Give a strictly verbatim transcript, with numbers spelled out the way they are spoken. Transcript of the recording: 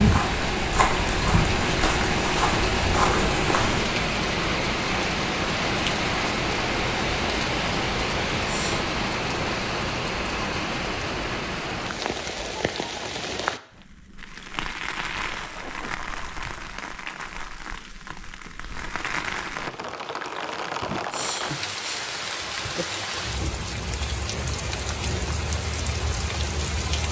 (no speech)